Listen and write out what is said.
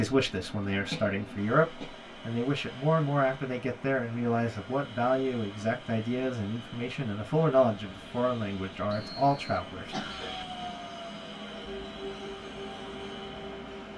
wish this when they are starting for Europe, and they wish it more and more after they get there and realize of what value exact ideas and information and a fuller knowledge of the foreign language are to all travelers.